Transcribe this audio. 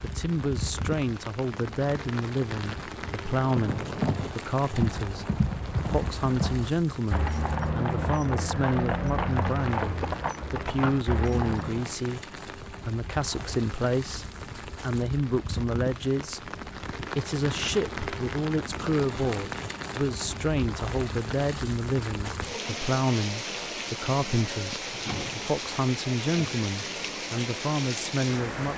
The timbers strain to hold the dead and the living, the ploughmen, the carpenters, the fox-hunting gentlemen, and the farmers smelling of mutton brandy. The pews are worn and greasy, and the cassocks in place, and the hymn books on the ledges. It is a ship with all its crew aboard. Timbers strain to hold the dead and the living, the ploughmen, the carpenters, the fox-hunting gentlemen, and the farmers smelling of mutton.